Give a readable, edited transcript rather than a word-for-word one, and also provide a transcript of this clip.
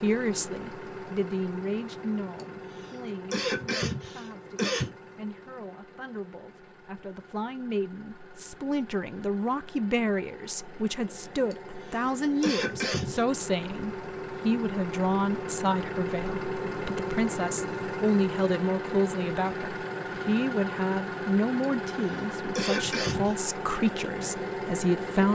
Furiously, did the enraged gnome fling his great claws together and hurl a thunderbolt after the flying maiden, splintering the rocky barriers which had stood 1,000 years. So saying, he would have drawn aside her veil, but the princess only held it more closely about her. He would have no more dealings with such false creatures as he had found